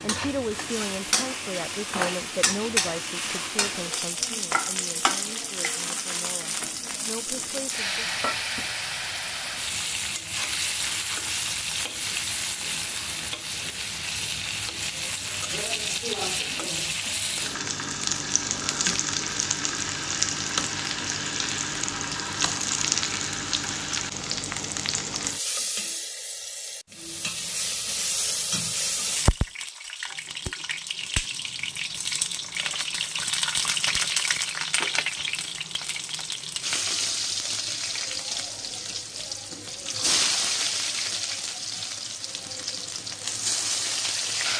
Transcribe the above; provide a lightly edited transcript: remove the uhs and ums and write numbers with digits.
and Peter was feeling intensely at this moment that no devices could save him from seeing in the entire situation before Noah. No persuasive